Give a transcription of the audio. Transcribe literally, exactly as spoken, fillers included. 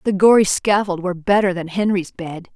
The gory scaffold were better than Henry's bed.